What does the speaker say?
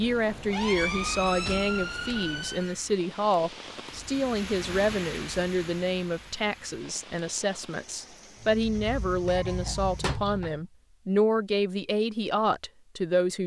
Year after year, he saw a gang of thieves in the city hall stealing his revenues under the name of taxes and assessments, but he never led an assault upon them, nor gave the aid he ought to those who